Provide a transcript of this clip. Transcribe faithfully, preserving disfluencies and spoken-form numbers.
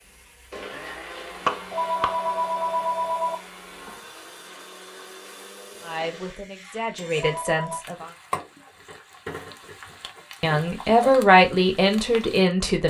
With an exaggerated sense of Young ever rightly entered into the